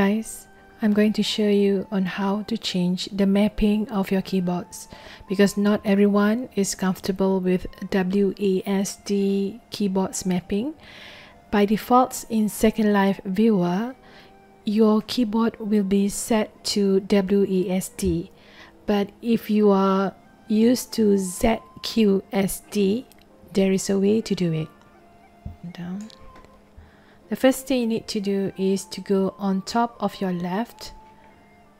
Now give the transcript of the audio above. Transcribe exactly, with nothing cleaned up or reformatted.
Guys, I'm going to show you on how to change the mapping of your keyboards, because not everyone is comfortable with W A S D keyboards mapping. By default in Second Life Viewer, your keyboard will be set to W A S D, but if you are used to Z Q S D, there is a way to do it. Down. The first thing you need to do is to go on top of your left